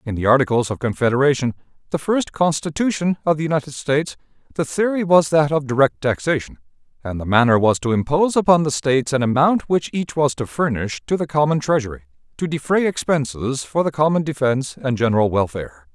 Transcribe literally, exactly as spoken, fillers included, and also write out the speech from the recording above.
In the Articles of Confederation, the first Constitution of the United States, the theory was that of direct taxation, and the manner was to impose upon the states an amount which each was to furnish to the common treasury, to defray expenses for the common defense and general welfare.